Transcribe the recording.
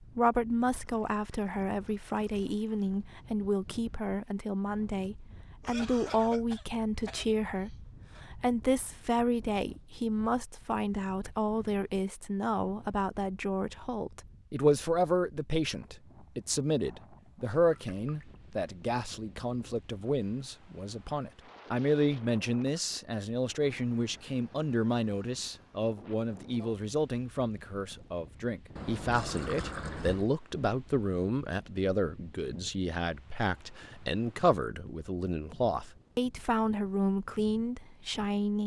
Robert must go after her every Friday evening, and we'll keep her until Monday, and do all we can to cheer her. And this very day he must find out all there is to know about that George Holt. It was forever the patient. It submitted. The hurricane, that ghastly conflict of winds, was upon it. I merely mention this as an illustration which came under my notice of one of the evils resulting from the curse of drink. He fastened it, then looked about the room at the other goods he had packed and covered with a linen cloth. Kate found her room cleaned, shiny,